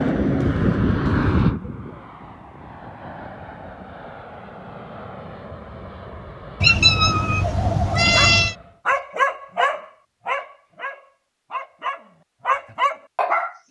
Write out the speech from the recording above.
(no speech)